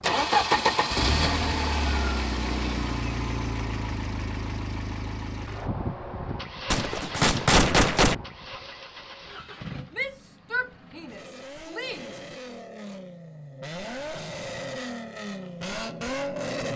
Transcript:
(no speech)